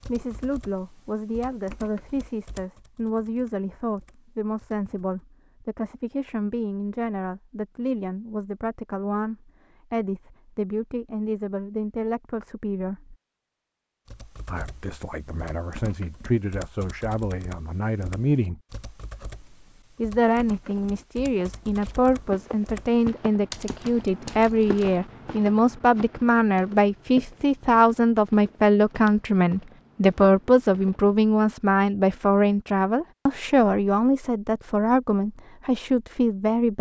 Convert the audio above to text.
Mrs. Ludlow was the eldest of the three sisters and was usually thought the most sensible, the classification being in general that Lillian was the practical one, Edith the beauty, and Isabel the intellectual superior. "I've disliked the man ever since he treated us so shabbily on the night of the meeting." "Is there anything mysterious in a purpose entertained and executed every year in the most public manner by 50,000 of my fellow countrymen, the purpose of improving one's mind by foreign travel? I'm sure you only said that for argument. I should feel very